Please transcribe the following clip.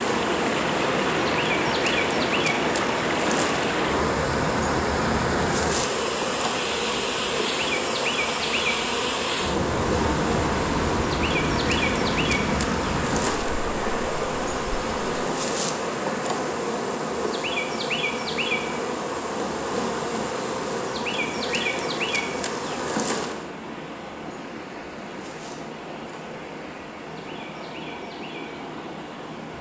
(no speech)